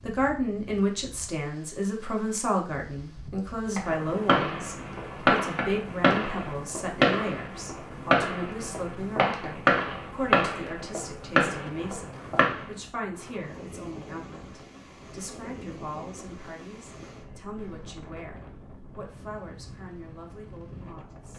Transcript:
The garden in which it stands is a Provençal garden, enclosed by low walls, built of big round pebbles set in layers, alternately sloping or upright, according to the artistic taste of the mason, which finds here its only outlet. Describe your balls and parties. Tell me what you wear. What flowers crown your lovely golden locks.